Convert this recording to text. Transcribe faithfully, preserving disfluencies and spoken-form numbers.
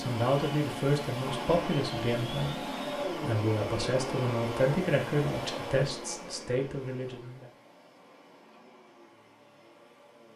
Undoubtedly the first and most populous gameplay, and we are possessed of an authentic record which attests the state of religion.